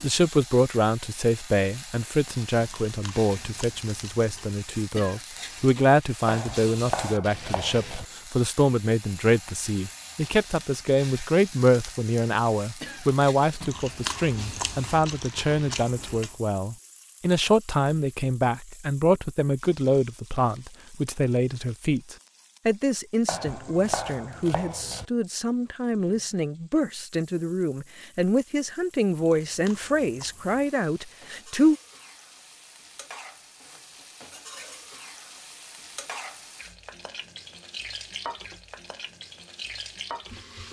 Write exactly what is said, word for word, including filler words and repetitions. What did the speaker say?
The ship was brought round to Safe Bay, and Fritz and Jack went on board to fetch Missus West and her two girls, who were glad to find that they were not to go back to the ship, for the storm had made them dread the sea. We kept up this game with great mirth for near an hour, when my wife took off the string, and found that the churn had done its work well. In a short time they came back, and brought with them a good load of the plant, which they laid at her feet. At this instant Western, who had stood some time listening, burst into the room, and with his hunting voice and phrase cried out, "To